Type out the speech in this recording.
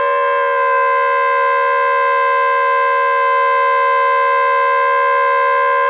(no speech)